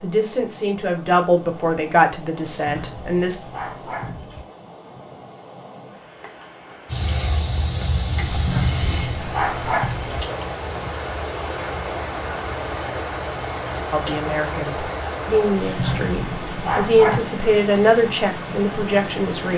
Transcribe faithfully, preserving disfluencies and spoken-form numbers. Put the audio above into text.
The distance seemed to have doubled before they got to the descent, and this... called the American, being the extreme, as he anticipated another check when the projection was reached.